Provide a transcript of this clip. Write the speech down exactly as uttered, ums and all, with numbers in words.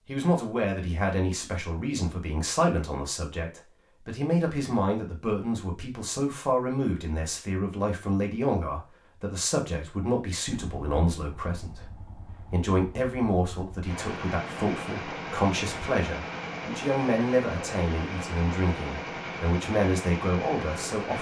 He was not aware that he had any special reason for being silent on the subject, but he made up his mind that the Burtons were people so far removed in their sphere of life from Lady Ongar that the subject would not be suitable in Onslow Crescent. Enjoying every morsel that he took with that thoughtful, conscious pleasure which young men never attain in eating and drinking, and which men as they grow older so often